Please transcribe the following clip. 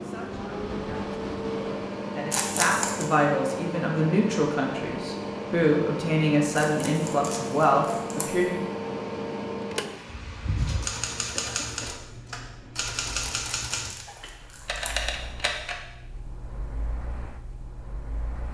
And it saps the vitals even of the neutral countries, who, obtaining a sudden influx of wealth, appear